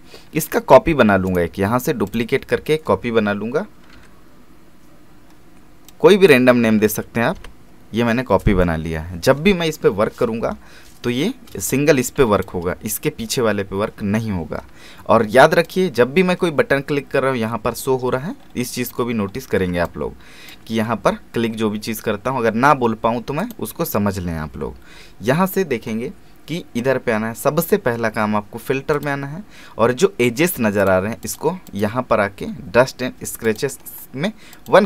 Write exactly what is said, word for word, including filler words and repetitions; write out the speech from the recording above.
इसका कॉपी बना लूँगा, एक यहाँ से डुप्लीकेट करके एक कॉपी बना लूँगा। कोई भी रैंडम नेम दे सकते हैं आप। ये मैंने कॉपी बना लिया है। जब भी मैं इस पे वर्क करूँगा तो ये सिंगल इस पे वर्क होगा, इसके पीछे वाले पे वर्क नहीं होगा। और याद रखिए जब भी मैं कोई बटन क्लिक कर रहा हूँ यहाँ पर शो हो रहा है, इस चीज़ को भी नोटिस करेंगे आप लोग कि यहाँ पर क्लिक जो भी चीज़ करता हूँ, अगर ना बोल पाऊँ तो मैं उसको समझ लें आप लोग। यहाँ से देखेंगे कि इधर पे आना है। सबसे पहला काम आपको फिल्टर में आना है और जो एजेस नज़र आ रहे हैं इसको यहाँ पर आके डस्ट एंड स्क्रैचेस में वन